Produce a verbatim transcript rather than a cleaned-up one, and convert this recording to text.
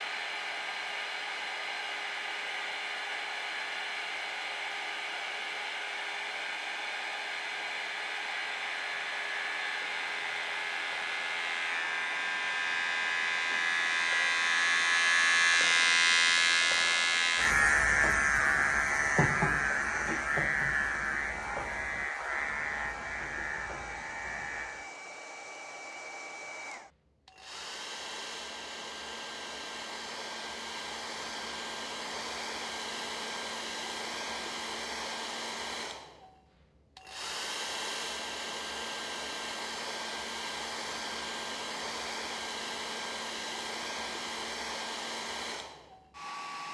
(no speech)